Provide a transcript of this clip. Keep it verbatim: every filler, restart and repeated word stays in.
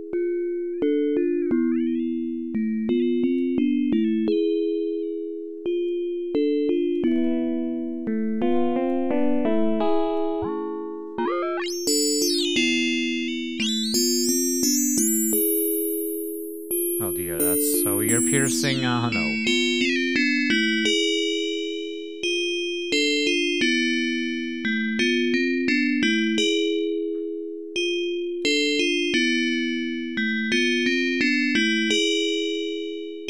Oh dear, that's so ear piercing. Uh, no.